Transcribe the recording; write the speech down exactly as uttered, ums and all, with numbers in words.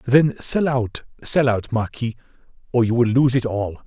then sell out, sell out, Marquis, or you will lose it all.